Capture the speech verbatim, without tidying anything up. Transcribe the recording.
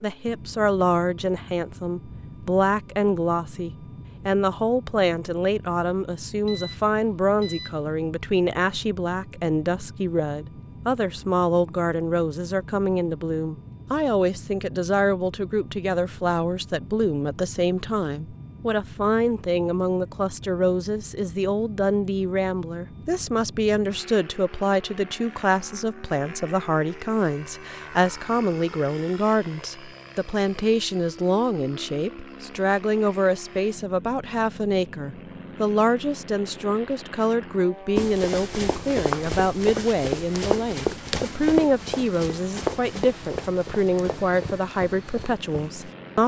The hips are large and handsome, black and glossy, and the whole plant in late autumn assumes a fine bronzy coloring between ashy black and dusky red. Other small old garden Roses are coming into bloom. I always think it desirable to group together flowers that bloom at the same time. What a fine thing among the cluster Roses is the old Dundee Rambler. This must be understood to apply to the two classes of plants of the hardy kinds, as commonly grown in gardens. The plantation is long in shape, straggling over a space of about half an acre, the largest and strongest colored group being in an open clearing about midway in the length. The pruning of tea roses is quite different from the pruning required for the hybrid perpetuals.